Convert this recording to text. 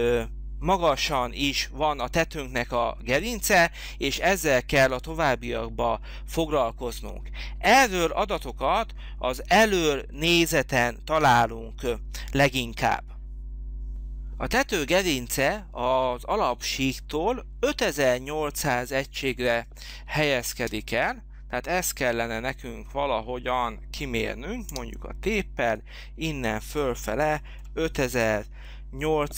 magasan is van a tetőnknek a gerince, és ezzel kell a továbbiakban foglalkoznunk. Erről adatokat az előnézeten találunk leginkább. A tető gerince az alapsíktól 5800 egységre helyezkedik el, tehát ezt kellene nekünk valahogyan kimérnünk, mondjuk a téppel, innen fölfele 5800